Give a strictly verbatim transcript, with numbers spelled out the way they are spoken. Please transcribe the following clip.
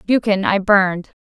Buchan I burned.